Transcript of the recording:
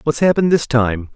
What's happened this time?